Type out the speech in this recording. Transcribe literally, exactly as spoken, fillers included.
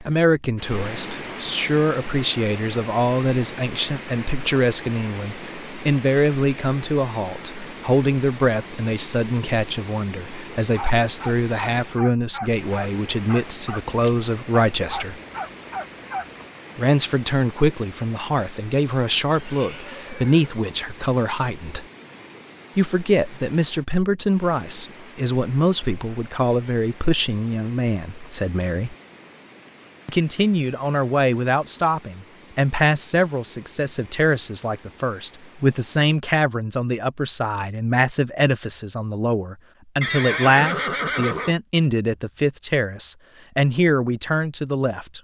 American tourists, sure appreciators of all that is ancient and picturesque in England, invariably come to a halt, holding their breath in a sudden catch of wonder as they pass through the half-ruinous gateway which admits to the close of Wrychester. Ransford turned quickly from the hearth and gave her a sharp look, beneath which her color heightened. "You forget that Mister Pemberton Bryce is what most people would call a very pushing young man," said Mary. We continued on our way without stopping, and passed several successive terraces like the first, with the same caverns on the upper side and massive edifices on the lower, until at last the ascent ended at the fifth terrace, and here we turned to the left.